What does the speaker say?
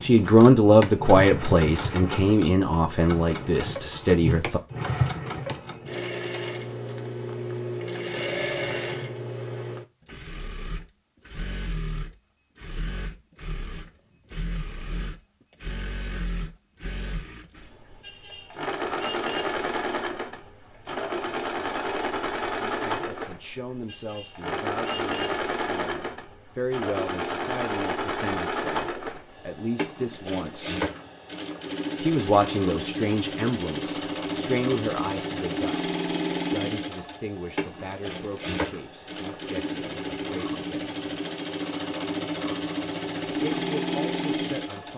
She had grown to love the quiet place and came in often like this to steady her thoughts. Had shown themselves throughout very well, and society must defend itself. At least this once. She was watching those strange emblems, straining her eyes to the dust, trying to distinguish the battered, broken shapes, half guessing at the great guess. It would also set on fire.